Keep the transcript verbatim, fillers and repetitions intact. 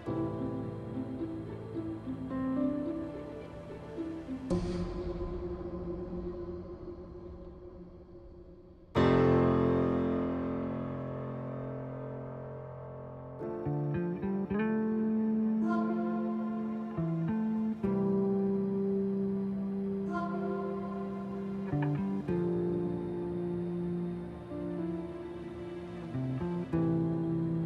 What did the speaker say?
(no speech)